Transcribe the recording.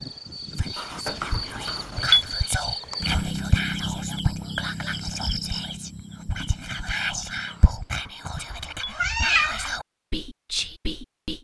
(no speech)